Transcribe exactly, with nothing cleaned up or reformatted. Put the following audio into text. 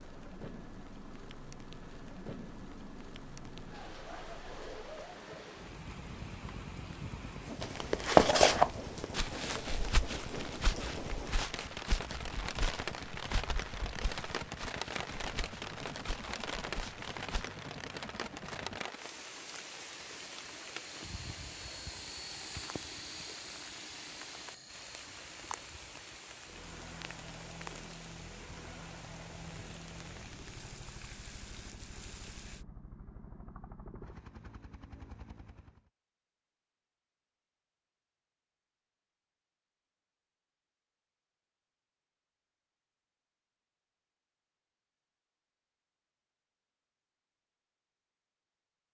(no speech)